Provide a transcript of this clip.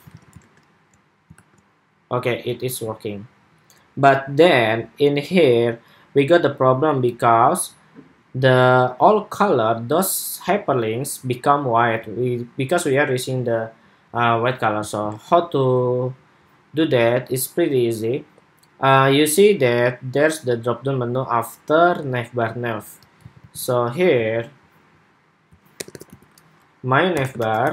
Okay, it is working. But then in here we got the problem because the all color, those hyperlinks become white because we are using the white color. So how to do that is pretty easy. You see that there's the drop down menu after navbar nav. So here my navbar